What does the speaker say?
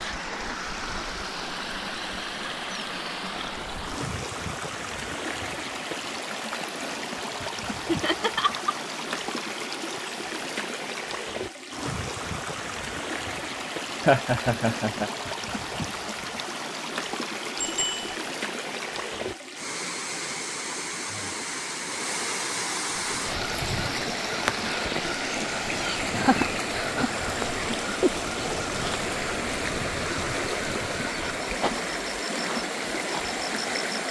(no speech)